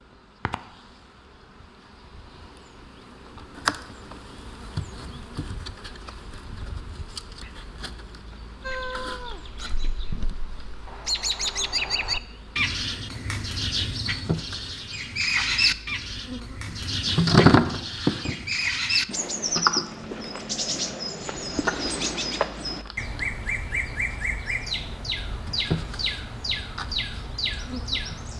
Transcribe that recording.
(no speech)